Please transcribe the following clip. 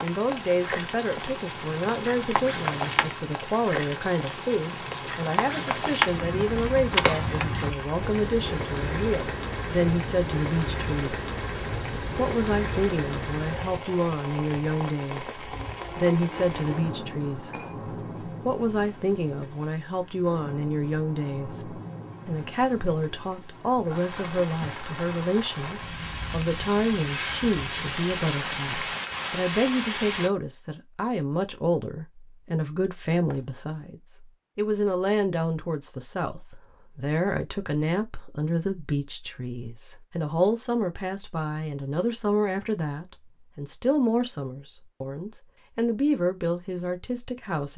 In those days, Confederate pickets were not very particular as to the quality or kind of food, and I have a suspicion that even a razorback would have been a welcome addition to a meal. Then he said to the beech trees, "What was I thinking of when I helped you on in your young days?" Then he said to the beech trees, "What was I thinking of when I helped you on in your young days?" And the caterpillar talked all the rest of her life to her relations of the time when she should be a butterfly. But I beg you to take notice that I am much older, and of good family besides. It was in a land down towards the south. There I took a nap under the beech trees. And a whole summer passed by, and another summer after that, and still more summers, and the beaver built his artistic house